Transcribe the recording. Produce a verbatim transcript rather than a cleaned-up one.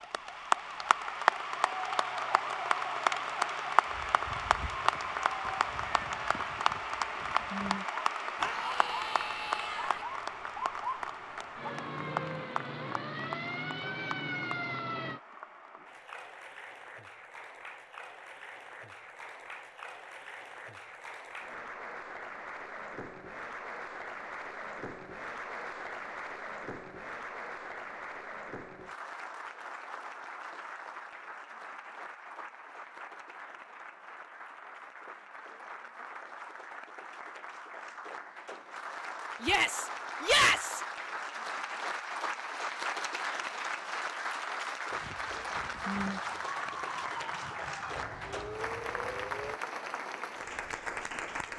Yes! Yes! Mm.